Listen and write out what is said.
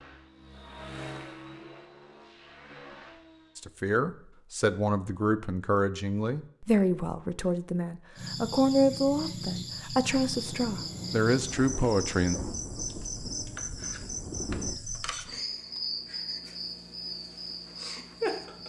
"Mr. Fear," said one of the group encouragingly. "Very well," retorted the man. "A corner of the loft, then. A truss of straw." "There is true poetry in..."